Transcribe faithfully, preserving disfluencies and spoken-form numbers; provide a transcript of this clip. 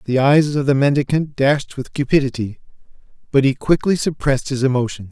the eyes of the mendicant dashed with cupidity, but he quickly suppressed his emotion.